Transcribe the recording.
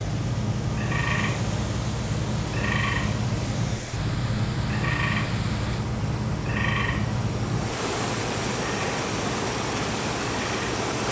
(no speech)